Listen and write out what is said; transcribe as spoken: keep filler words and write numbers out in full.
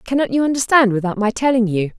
Cannot you understand without my telling you?